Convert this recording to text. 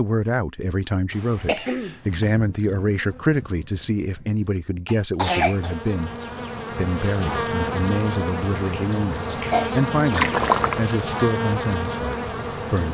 the word out every time she wrote it, examined the erasure critically to see if anybody could guess at what the word had been, then buried it into a maze of obliterating lines, and finally, as if still unsatisfied, burned